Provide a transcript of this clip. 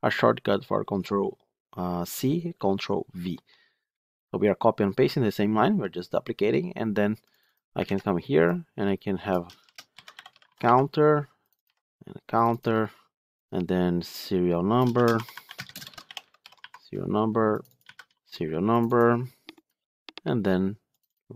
a shortcut for Control C, Control V. So we are copy and pasting the same line, we're just duplicating, and then I can come here and I can have counter and a counter, and then serial number, and then